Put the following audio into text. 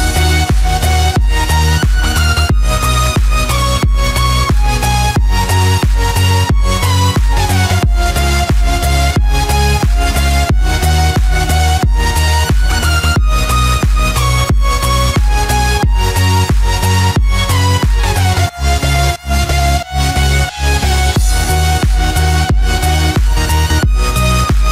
(no speech)